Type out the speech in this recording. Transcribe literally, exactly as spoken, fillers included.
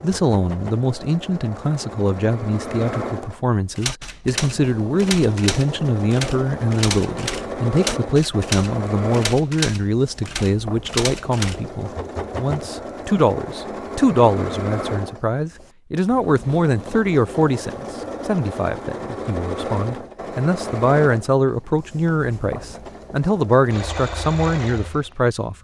This alone, the most ancient and classical of Japanese theatrical performances, is considered worthy of the attention of the emperor and the nobility, and takes the place with them of the more vulgar and realistic plays which delight common people. Once, two dollars. Two dollars, you answer in surprise. It is not worth more than thirty or forty cents. Seventy-five, then, he will respond. And thus the buyer and seller approach nearer in price, until the bargain is struck somewhere near the first price offer.